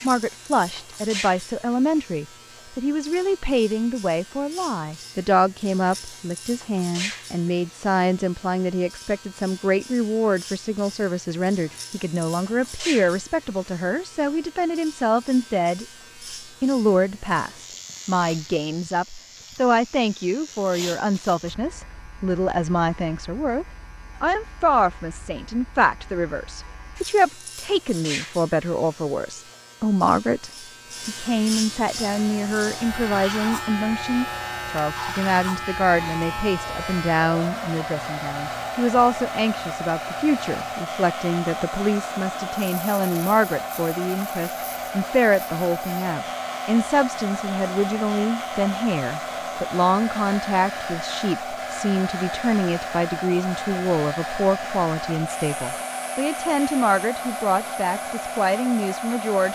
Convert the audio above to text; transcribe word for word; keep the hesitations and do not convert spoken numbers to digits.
Margaret flushed at advice so elementary that he was really paving the way for a lie. The dog came up, licked his hand, and made signs implying that he expected some great reward for signal services rendered. He could no longer appear respectable to her, so he defended himself instead in a lurid past. "My game's up, though I thank you for your unselfishness, little as my thanks are worth. I am far from a saint, in fact the reverse, but you have taken me for better or for worse. Oh, Margaret." He came and sat down near her, improvising and motion. Charles took him out into the garden, and they paced up and down in their dressing gowns. He was also anxious about the future, reflecting that the police must detain Helen and Margaret for the inquest and ferret the whole thing out. In substance, it had originally been hair, but long contact with sheep seemed to be turning it by degrees into wool of a poor quality and staple. We attend to Margaret, who brought back disquieting news from her George